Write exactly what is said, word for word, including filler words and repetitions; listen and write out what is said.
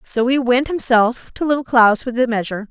So he went himself to little Klaus with the measure,